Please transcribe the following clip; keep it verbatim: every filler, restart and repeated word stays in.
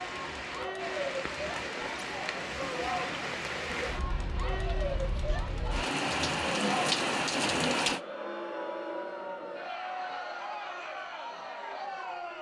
(no speech)